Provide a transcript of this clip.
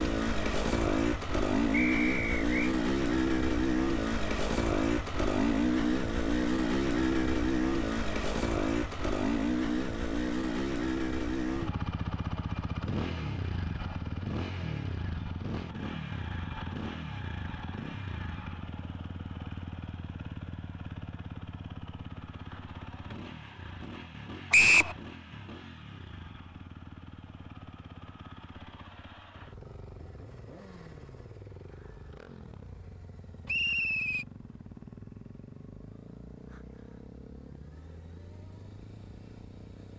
(no speech)